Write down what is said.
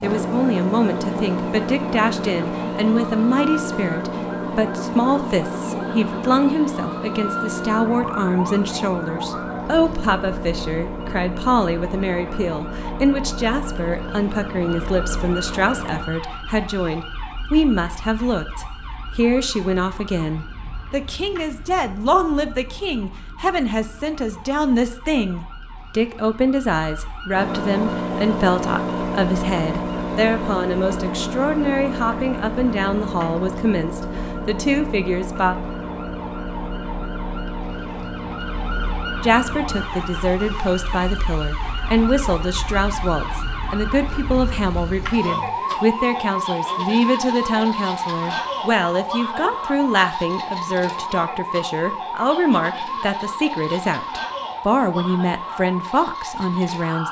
There was only a moment to think, but Dick dashed in, and with a mighty spirit but small fists he flung himself against the stalwart arms and shoulders. "Oh, Papa Fisher!" cried Polly, with a merry peal, in which Jasper, unpuckering his lips from the Strauss effort, had joined. "We must have looked." Here she went off again. "The king is dead! Long live the king! Heaven has sent us down this thing!" Dick opened his eyes, rubbed them, and felt of his head. Thereupon a most extraordinary hopping up and down the hall was commenced. The two figures Jasper took the deserted post by the pillar, and whistled the Strauss waltz, and the good people of Hamel repeated, with their councillors, "Leave it to the town councillor." "Well, if you've got through laughing," observed Dr. Fisher, "I'll remark that the secret is out." "Bar when he met Friend Fox on his rounds